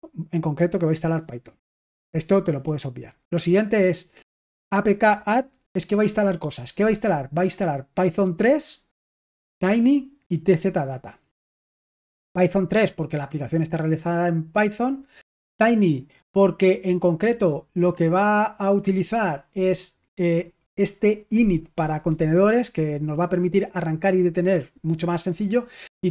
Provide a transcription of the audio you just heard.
en concreto que va a instalar Python. Esto te lo puedes obviar. Lo siguiente es APK add, es que va a instalar cosas. ¿Qué va a instalar? Va a instalar Python 3, Tiny y TZData. Python 3 porque la aplicación está realizada en Python. Tiny porque en concreto lo que va a utilizar es este init para contenedores que nos va a permitir arrancar y detener mucho más sencillo. Y